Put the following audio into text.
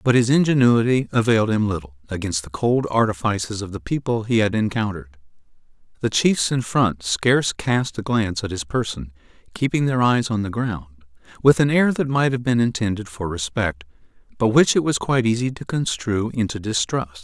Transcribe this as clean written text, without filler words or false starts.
But his ingenuity availed him little against the cold artifices of the people he had encountered. The chiefs in front scarce cast a glance at his person, keeping their eyes on the ground, with an air that might have been intended for respect, but which it was quite easy to construe into distrust.